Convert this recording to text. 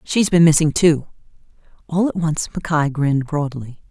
She's been missing too. All at once, Mackay grinned broadly.